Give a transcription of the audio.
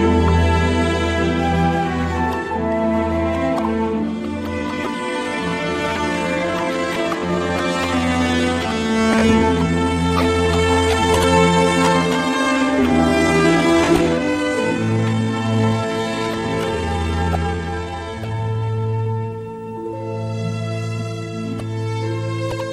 (no speech)